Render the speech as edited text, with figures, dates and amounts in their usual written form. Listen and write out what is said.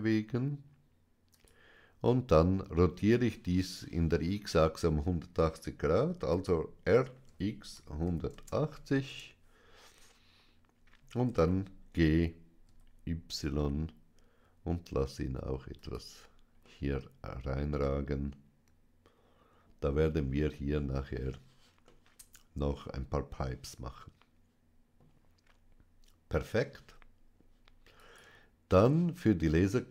bewegen. Und dann rotiere ich dies in der X-Achse um 180 Grad, also Rx 180 und dann Gy und lasse ihn auch etwas hier reinragen. Da werden wir hier nachher noch ein paar Pipes machen. Perfekt. Dann für die Laser